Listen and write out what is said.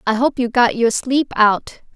I hope you got your sleep out.